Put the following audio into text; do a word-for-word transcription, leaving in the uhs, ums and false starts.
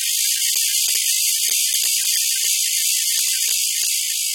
(no speech)